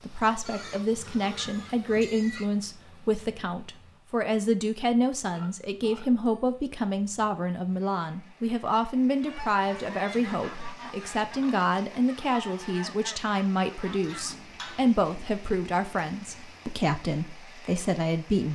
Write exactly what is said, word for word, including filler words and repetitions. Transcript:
The prospect of this connection had great influence with the Count, for as the Duke had no sons, it gave him hope of becoming sovereign of Milan. We have often been deprived of every hope, except in God and the casualties which time might produce, and both have proved our friends. Captain, they said I had beaten